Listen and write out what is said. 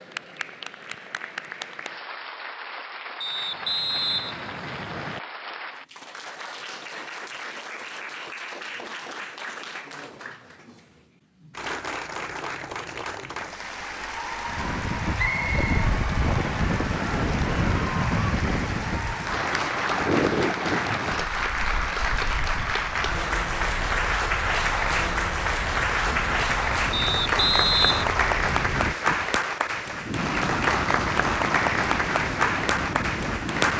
(no speech)